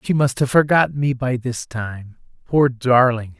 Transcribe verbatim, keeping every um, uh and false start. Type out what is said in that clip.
He must have forgotten me by this time. Poor darling.